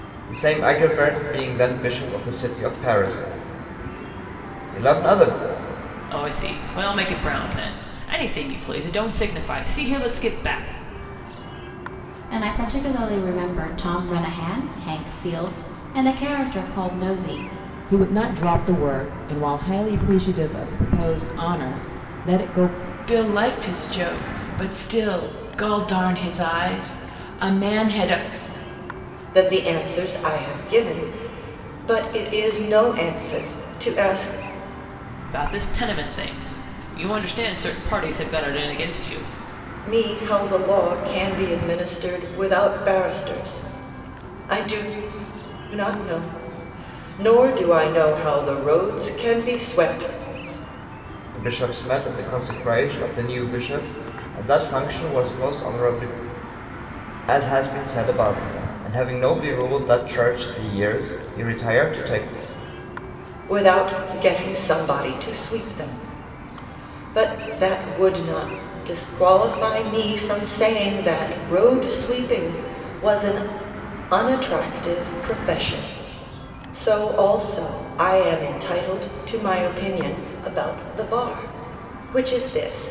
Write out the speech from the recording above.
the same Agilbert being then Bishop of the city of Paris. 11 other. Oh, I see. Well, I'll make it brown then. Anything you please, it don't signify. See here, let's get back. And I particularly remember Tom Renahan, Hank Fields, and a character called Nosy. He would not drop the word, and while highly appreciative of the proposed honor, let it go. Bill liked his joke, but still, gall darn his eyes, a man had that the answers I have given, but it is no answer to ask about this tenement thing. You understand certain parties have got it in against you. Me, how the law can be administered without barristers. I do not know, nor do I know how the roads can be swept. The bishops met at the consecration of the new bishop, and that function was most honorably, as has been said above, and having nobly ruled that church 3 years, he retired to take without getting somebody to sweep them. But that would not disqualify me from saying that road sweeping was an unattractive profession. So also I am entitled to my opinion about the bar, which is this.